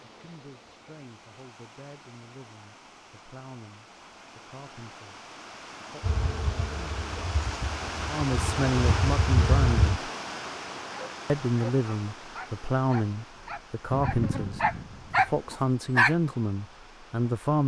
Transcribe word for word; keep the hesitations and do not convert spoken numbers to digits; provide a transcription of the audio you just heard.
The timbers strain to hold the dead and the living, the ploughman, the carpenter, the farmers smelling of mutton brandy. The dead and the living, the ploughman, the carpenters, the fox hunting gentleman, and the farmers.